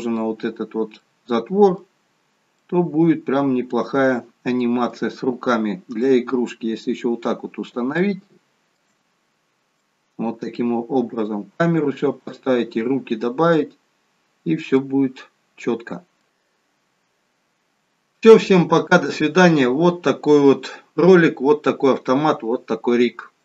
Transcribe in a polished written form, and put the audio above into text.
на вот этот вот затвор, то будет прям неплохая анимация с руками для игрушки. Если еще вот так вот установить, вот таким образом камеру все поставить и руки добавить, и все будет четко. Все, всем пока, до свидания. Вот такой вот ролик, вот такой автомат, вот такой риг.